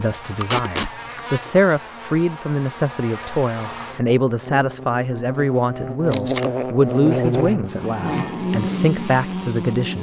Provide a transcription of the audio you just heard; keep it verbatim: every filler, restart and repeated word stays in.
thus to desire. The seraph, freed from the necessity of toil, and able to satisfy his every want at will, would lose his wings at last, and sink back to the condition